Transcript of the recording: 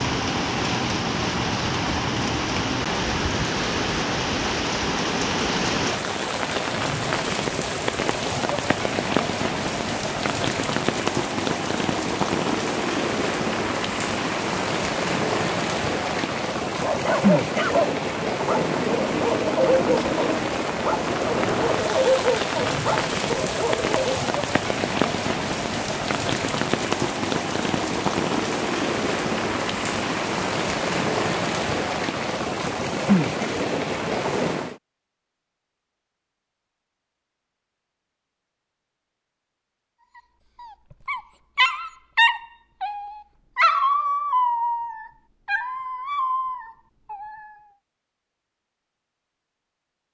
(no speech)